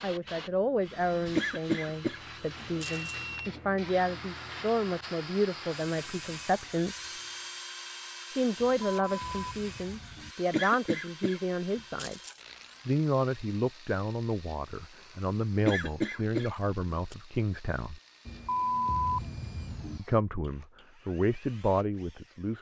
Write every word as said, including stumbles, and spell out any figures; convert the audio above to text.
I wish I could always err in the same way, said Stephen, whose find reality so much more beautiful than my preconceptions. She enjoyed her lover's confusion. The advantage was usually on his side. Leaning on it, he looked down on the water and on the mailboat clearing the harbor mouth of Kingstown. He'd come to him, her wasted body with its loose